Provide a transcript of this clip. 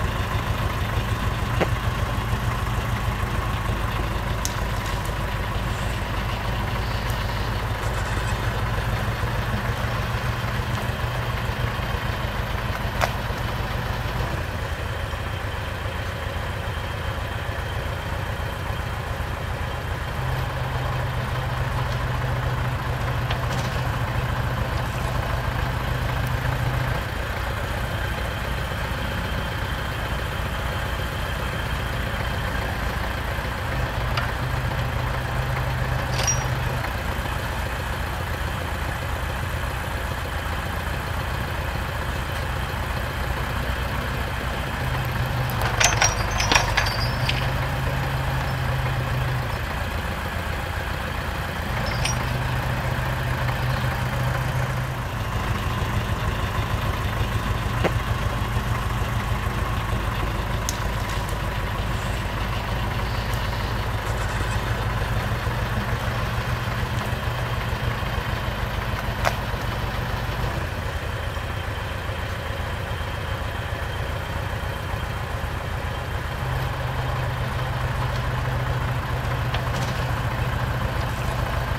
(no speech)